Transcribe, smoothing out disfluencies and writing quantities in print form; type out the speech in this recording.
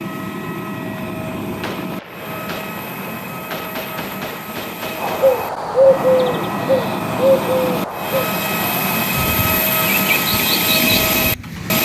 (no speech)